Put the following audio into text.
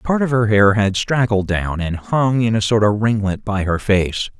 Part of her hair had straggled down and hung in a sort of ringlet by her face.